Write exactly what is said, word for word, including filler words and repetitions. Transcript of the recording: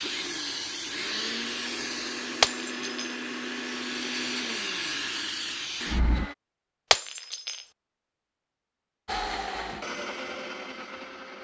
(no speech)